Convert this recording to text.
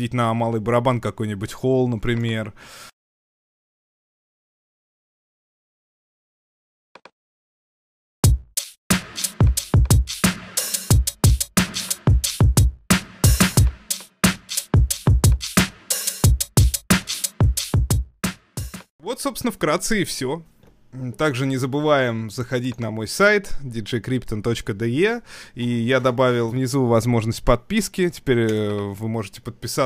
на малый барабан какой-нибудь холл, например. Вот, собственно, вкратце и все. Также не забываем заходить на мой сайт djcrypton.de, и я добавил внизу возможность подписки. Теперь вы можете подписаться